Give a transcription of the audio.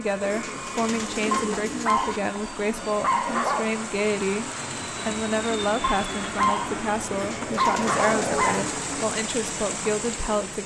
together, forming chains and breaking off again with graceful, unrestrained gaiety. And whenever Love passed in front of the castle, he shot his arrows at it, while Interest felt gilded pellets